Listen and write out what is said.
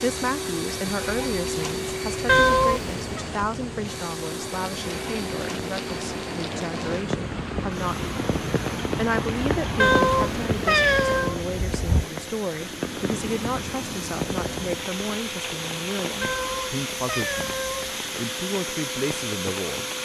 Miss Matthews, in her earlier scenes, has touches of greatness which 1,000 French novelists lavishing candor and reckless exaggeration have not equaled. And I believe that Fielding kept her distance during the later scenes of the story because he could not trust himself not to make her more interesting than William. Think positively. In 2 or 3 places in the war,